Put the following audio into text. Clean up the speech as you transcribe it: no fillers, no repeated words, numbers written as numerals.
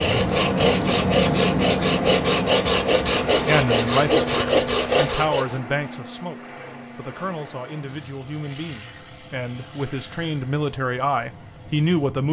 Cannon and rifle fire, and towers and banks of smoke. But the colonel saw individual human beings, and, with his trained military eye, he knew what the